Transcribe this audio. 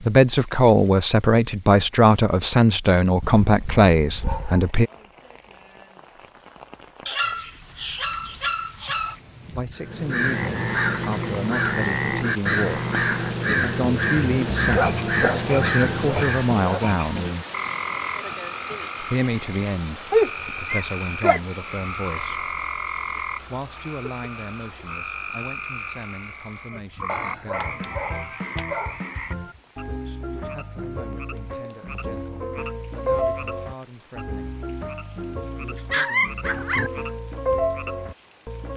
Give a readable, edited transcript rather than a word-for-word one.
The beds of coal were separated by strata of sandstone or compact clays, and appeared by 6 in the evening, after a not very fatiguing walk, we had gone 2 leagues south, scarcely a quarter of a mile down. Hear me to the end, the Professor went on with a firm voice. Whilst you were lying there motionless, I went to examine the conformation of that girl. It had for a moment been tender and gentle, but now become hard and threatening. It was